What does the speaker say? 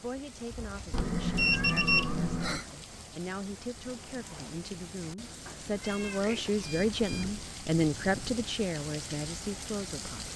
Boy had taken off his shoes after he was and now he tiptoed carefully into the room, set down the royal shoes very gently, and then crept to the chair where His Majesty's clothes were piled.